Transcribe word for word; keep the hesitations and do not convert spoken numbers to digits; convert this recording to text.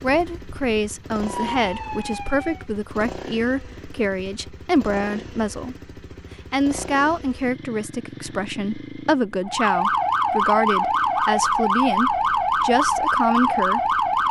Red Craze owns the head, which is perfect with the correct ear carriage and broad muzzle, and the scowl and characteristic expression of a good chow, regarded as plebeian, just a common cur,